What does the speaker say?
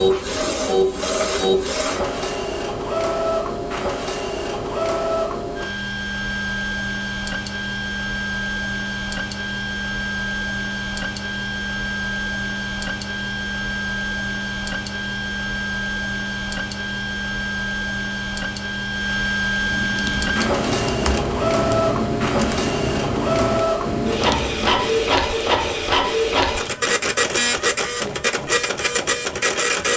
(no speech)